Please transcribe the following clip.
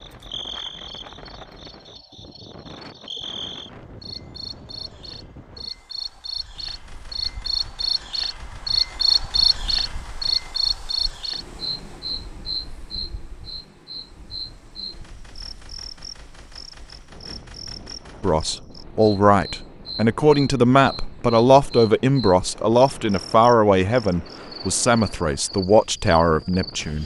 Imbros. All right. And according to the map, but aloft over Imbros, aloft in a faraway heaven, was Samothrace, the watchtower of Neptune.